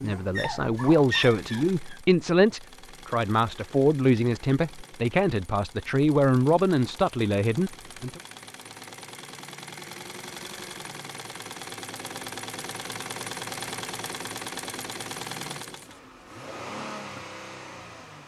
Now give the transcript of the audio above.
Nevertheless, I will show it to you. Insolent! Cried Master Ford, losing his temper. They cantered past the tree wherein Robin and Stuteley lay hidden,